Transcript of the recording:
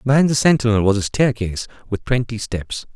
Behind the sentinel was a staircase with 20 steps.